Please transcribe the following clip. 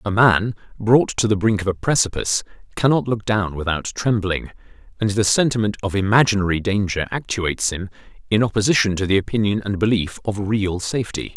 A man, brought to the brink of a precipice, cannot look down without trembling, and the sentiment of imaginary danger actuates him in opposition to the opinion and belief of real safety.